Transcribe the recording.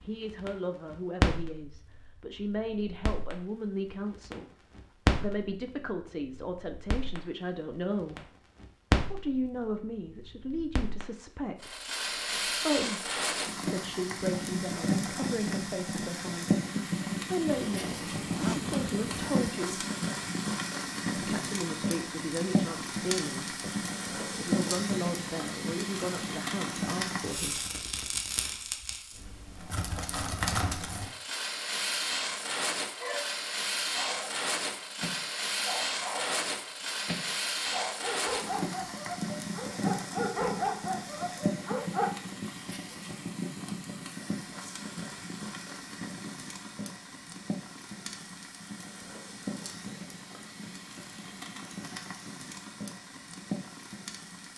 He is her lover, whoever he is, but she may need help and womanly counsel. There may be difficulties or temptations which I don't know. What do you know of me that should lead you to suspect? Oh, said she, breaking down and covering her face with her hands. I know now. I thought to have told you. Catch him in the streets was his only chance to steal him. If he had rung the lodge bell or even gone up to the house to ask for him.